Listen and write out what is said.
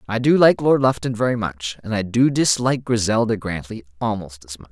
I do like Lord Lufton very much, and I do dislike Griselda Grantley almost as much.